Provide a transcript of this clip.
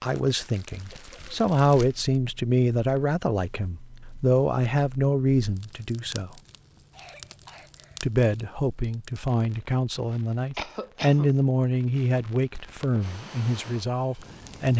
I was thinking. Somehow it seems to me that I rather like him, though I have no reason to do so. To bed, hoping to find counsel in the night, and in the morning he had waked firm in his resolve, and